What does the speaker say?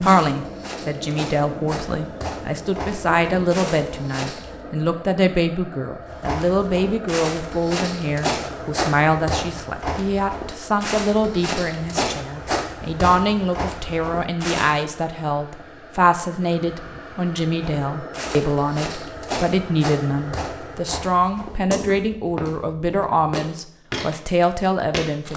"Darling," said Jimmie Dale hoarsely, "I stood beside a little bed tonight and looked at a baby girl, a little baby girl with golden hair, who smiled as she slept." He had sunk a little deeper in his chair, a dawning look of terror in the eyes that held, fascinated, on Jimmie Dale, a label on it, but it needed none. The strong, penetrating odor of bitter almonds was telltale evidence